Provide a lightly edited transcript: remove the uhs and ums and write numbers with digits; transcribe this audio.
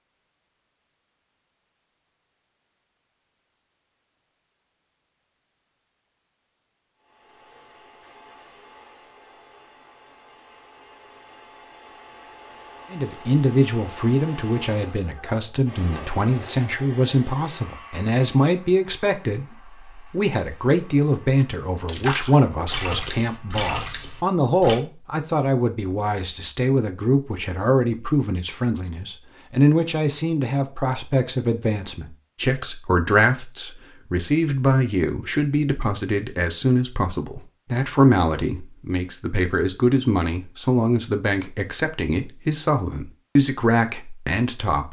The kind of individual freedom to which I had been accustomed in the 20th century was impossible, and as might be expected, we had a great deal of banter over which one of us was camp boss. On the whole, I thought it would be wise to stay with a group which had already proven its friendliness, and in which I seemed to have prospects of advancement. Checks or drafts received by you should be deposited as soon as possible. That formality makes the paper as good as money so long as the bank accepting it is solvent. Music rack and top